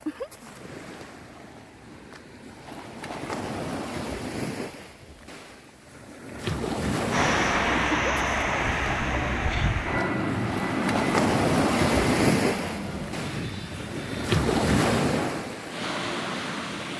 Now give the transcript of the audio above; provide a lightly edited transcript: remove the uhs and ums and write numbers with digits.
(no speech)